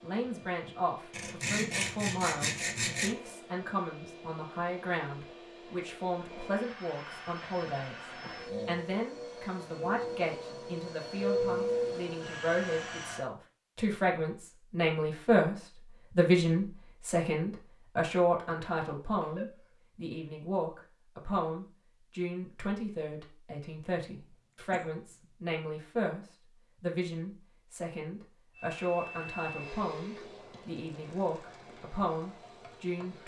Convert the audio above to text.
Lanes branch off for 3 or 4 miles to heaths and commons on the higher ground, which formed pleasant walks on holidays. And then comes the white gate into the field path leading to Roe Head itself. 2 fragments, namely first, The Vision, second, a short untitled poem, The Evening Walk, a poem, June 23rd, 1830. Fragments, namely first, The Vision, second, a short untitled poem, The Evening Walk, a poem, June